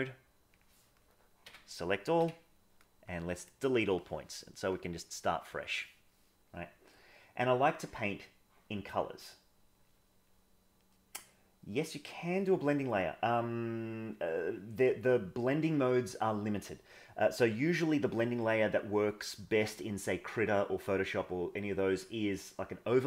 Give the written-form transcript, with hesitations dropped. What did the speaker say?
select all, and let's delete all points. And so we can just start fresh, right? And I like to paint in colors. Yes, you can do a blending layer. The blending modes are limited. So usually the blending layer that works best in, say, Krita or Photoshop or any of those is like an overlay